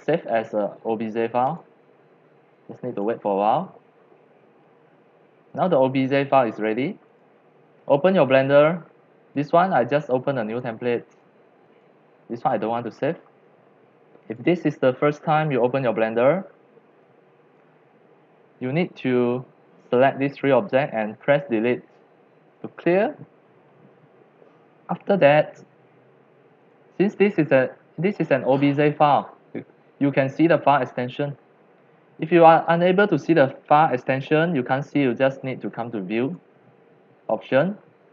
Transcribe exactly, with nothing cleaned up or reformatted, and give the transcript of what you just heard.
save as a O B J file. Just need to wait for a while. Now the O B J file is ready. Open your Blender. This one I just opened a new template. This one I don't want to save. If this is the first time you open your Blender, you need to select these three objects and press delete to clear. After that, since this is a this is an O B J file, you can see the file extension. If you are unable to see the file extension, you can't see, you just need to come to View option,